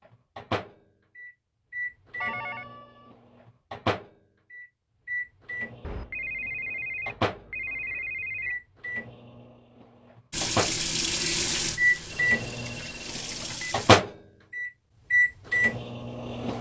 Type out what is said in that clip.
(no speech)